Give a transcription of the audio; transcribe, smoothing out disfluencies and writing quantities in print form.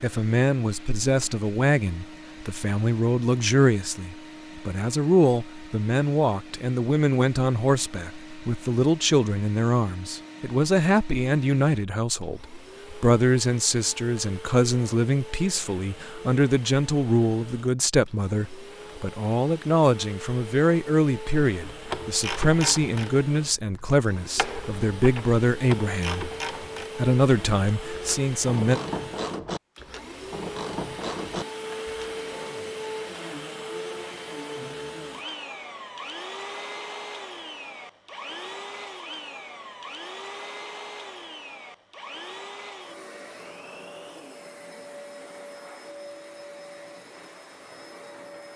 If a man was possessed of a wagon, the family rode luxuriously, but as a rule, the men walked and the women went on horseback, with the little children in their arms. It was a happy and united household, brothers and sisters and cousins living peacefully under the gentle rule of the good stepmother, but all acknowledging from a very early period the supremacy in goodness and cleverness of their big brother Abraham. At another time, seeing some men